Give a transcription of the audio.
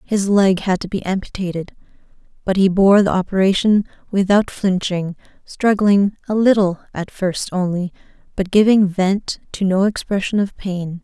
His leg had to be amputated, but he bore the operation without flinching, struggling a little at first only, but giving vent to no expression of pain.